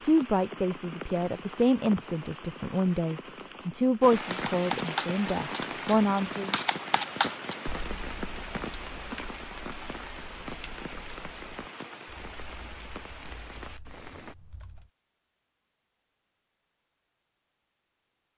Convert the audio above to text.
2 bright faces appeared at the same instant at different windows, and 2 voices called in the same breath. One answered,